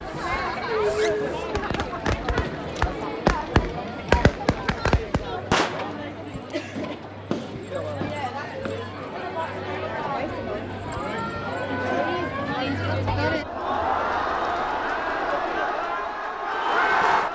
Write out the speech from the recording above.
(no speech)